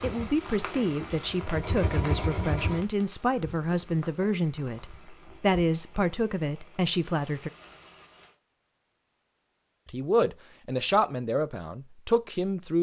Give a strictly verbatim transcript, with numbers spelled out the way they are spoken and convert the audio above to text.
It will be perceived that she partook of this refreshment in spite of her husband's aversion to it. That is, partook of it as she flattered her. He would, and the shopman thereupon took him through